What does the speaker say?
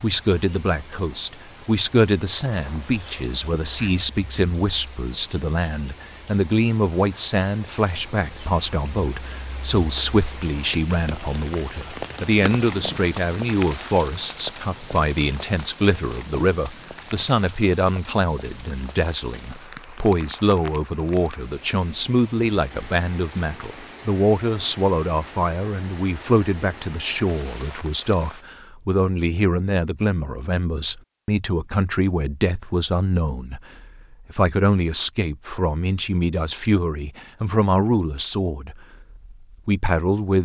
We skirted the black coast. We skirted the sand beaches where the sea speaks in whispers to the land, and the gleam of white sand flashed back past our boat, so swiftly she ran upon the water. At the end of the straight avenue of forests cut by the intense glitter of the river, the sun appeared unclouded and dazzling, poised low over the water that shone smoothly like a band of metal. The water swallowed our fire, and we floated back to the shore that was dark, with only here and there the glimmer of embers. Me to a country where death was unknown. If I could only escape from Inchi Mida's fury and from our ruler's sword. We paddled with